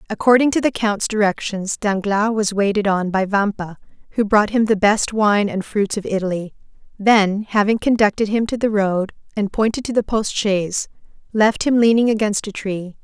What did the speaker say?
According to the Count's directions, Danglars was waited on by Vampa, who brought him the best wine and fruits of Italy. Then, having conducted him to the road and pointed to the post-chaise, left him leaning against a tree,